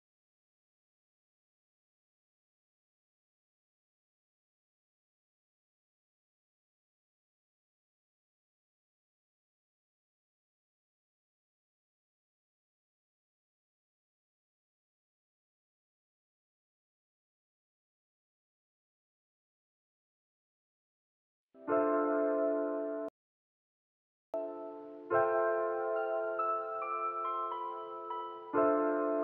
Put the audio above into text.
(no speech)